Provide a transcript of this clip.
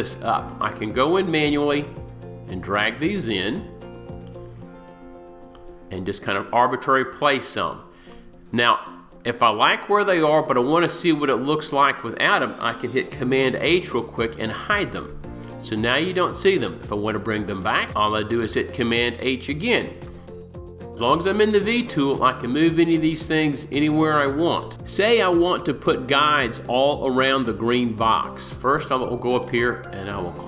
this up. I can go in manually and drag these in and just kind of arbitrarily place some. Now, if I like where they are, but I want to see what it looks like without them, I can hit Command H real quick and hide them. So now you don't see them. If I want to bring them back, all I do is hit Command H again. As long as I'm in the V tool, I can move any of these things anywhere I want. Say I want to put guides all around the green box. First, I will go up here and I will